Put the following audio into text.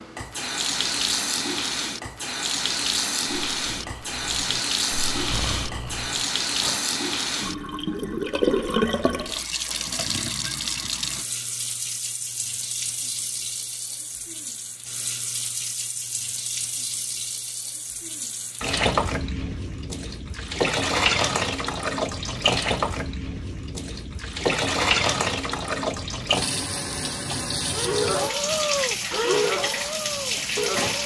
(no speech)